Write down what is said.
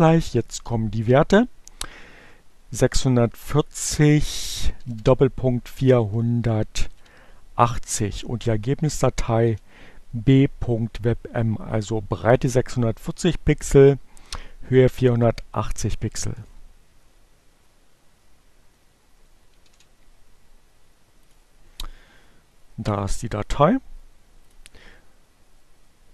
Jetzt kommen die Werte. 640 Doppelpunkt 480 und die Ergebnisdatei b.webm, also Breite 640 Pixel, Höhe 480 Pixel. Da ist die Datei.